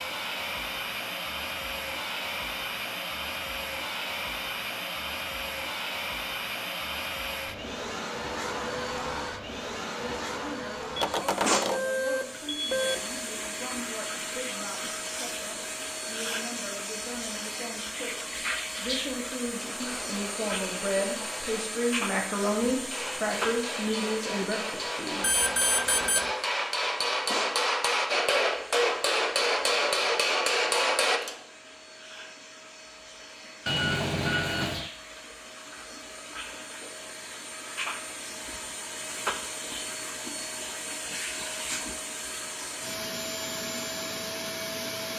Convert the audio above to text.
This includes in the form of bread, pastry, macaroni, crackers, noodles, and breakfast food.